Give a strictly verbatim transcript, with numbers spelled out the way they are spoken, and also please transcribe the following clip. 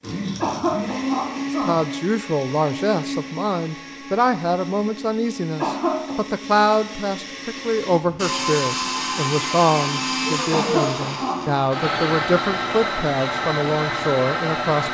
Clouds usual largesse of mind, that I had a moment's uneasiness, but the cloud passed quickly over her spirit, and was gone with the occasion. Now that there were different footpaths from along shore and across